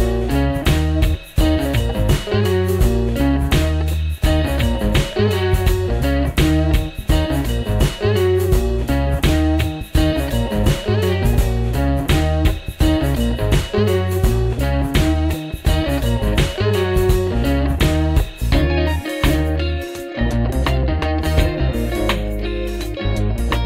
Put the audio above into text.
(no speech)